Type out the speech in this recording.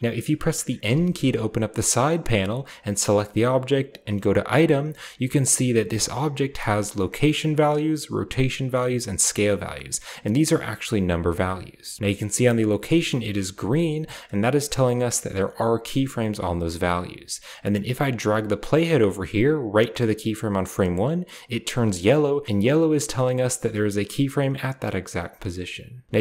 Now, if you press the N key to open up the side panel and select the object and go to item, you can see that this object has location values, rotation values, and scale values. And these are actually number values. Now you can see on the location it is green, and that is telling us that there are keyframes on those values. And then if I drag the playhead over here, right to the keyframe on frame 1, it turns yellow, and yellow is telling us that there is a keyframe at that exact position. Now,